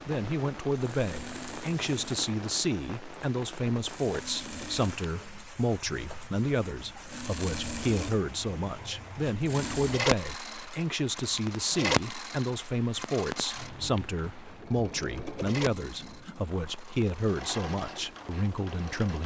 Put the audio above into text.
Then he went toward the bay, anxious to see the sea and those famous forts, Sumter, Moultrie, and the others, of which he had heard so much. Then he went toward the bay, anxious to see the sea and those famous forts, Sumter, Moultrie, and the others, of which he had heard so much. Wrinkled and trembling